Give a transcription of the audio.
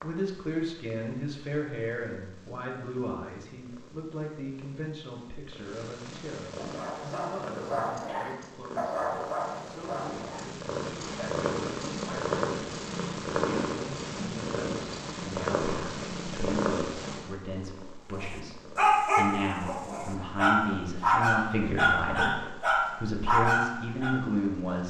With his clear skin, his fair hair, and wide blue eyes, he looked like the conventional picture of a cherub. Were dense bushes, and now, from behind these, a female figure glided, whose appearance, even in gloom, was